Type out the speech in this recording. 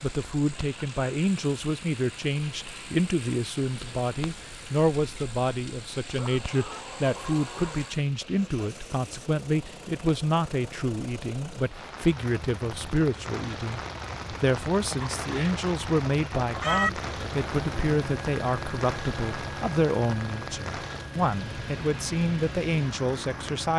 But the food taken by angels was neither changed into the assumed body, nor was the body of such a nature that food could be changed into it. Consequently, it was not a true eating, but figurative of spiritual eating. Therefore, since the angels were made by God, it would appear that they are corruptible of their own nature. 1. It would seem that the angels exercise